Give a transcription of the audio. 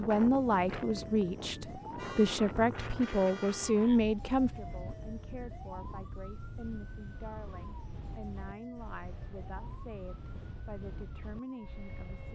When the light was reached, the shipwrecked people were soon made comfortable and cared for by Grace and Mrs. Darling, and 9 lives were thus saved by the determination of a